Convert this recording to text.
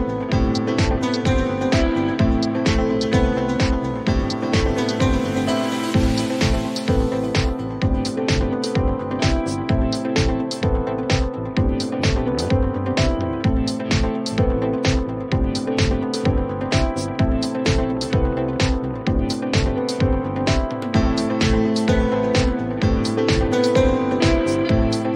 (no speech)